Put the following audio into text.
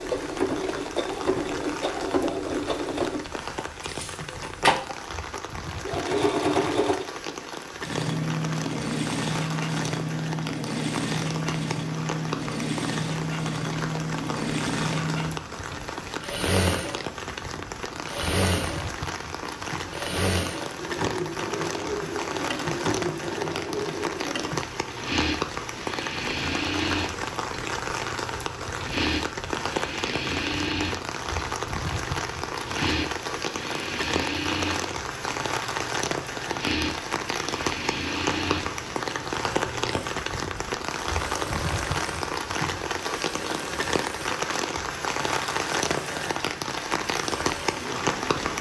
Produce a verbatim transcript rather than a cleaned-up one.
(no speech)